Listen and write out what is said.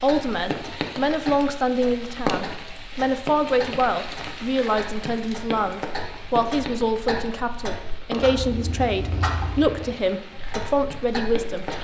Old men of long standing in the town, men of far greater wealth, realized and turned into land, while his was all floating capital, engaged in his trade, looked to him for prompt ready wisdom.